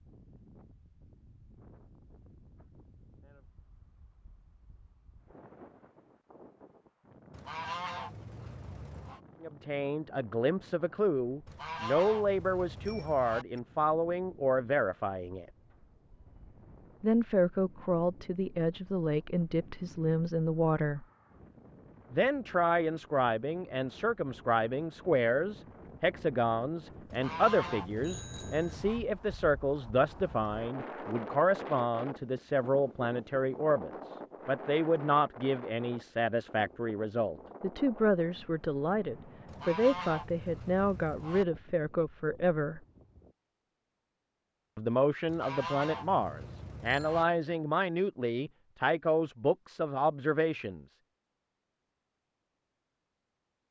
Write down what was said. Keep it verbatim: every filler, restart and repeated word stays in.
Obtained a glimpse of a clue, no labor was too hard in following or verifying it. Then Ferko crawled to the edge of the lake and dipped his limbs in the water. Then try inscribing and circumscribing squares, hexagons, and other figures, and see if the circles thus defined would correspond to the several planetary orbits. But they would not give any satisfactory result. The two brothers were delighted, for they thought they had now got rid of Ferko forever. The motion of the planet Mars, analyzing minutely Tycho's books of observations.